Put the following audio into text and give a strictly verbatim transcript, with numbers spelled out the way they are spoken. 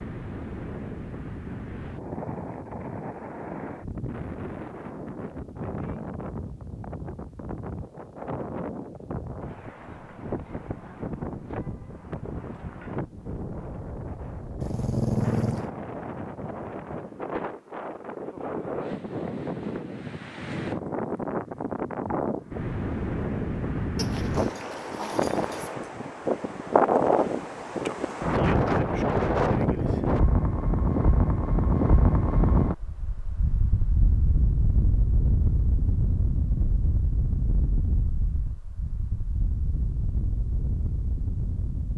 (no speech)